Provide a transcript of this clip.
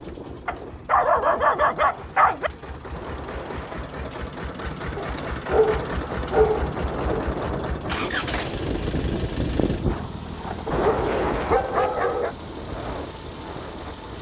(no speech)